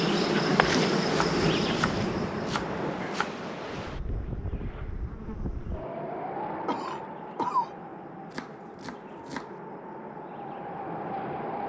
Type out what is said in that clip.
(no speech)